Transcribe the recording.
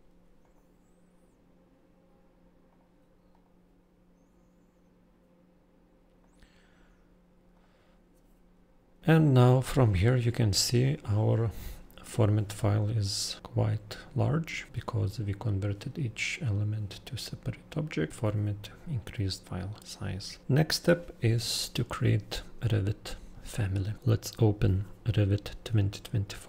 And now from here you can see our format file is quite large because we converted each element to separate object. Format increased file size. Next step is to create a Revit family. Let's open Revit 2025